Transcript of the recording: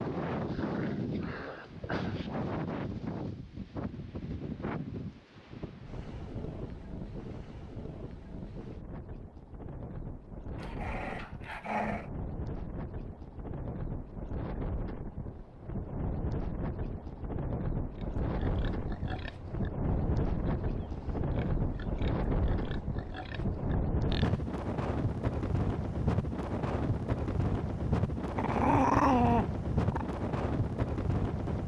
(no speech)